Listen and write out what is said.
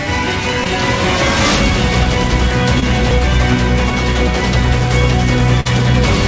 (no speech)